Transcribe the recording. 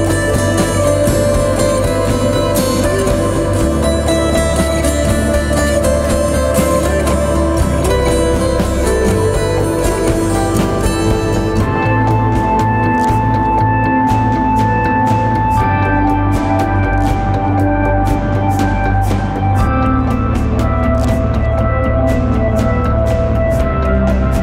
(no speech)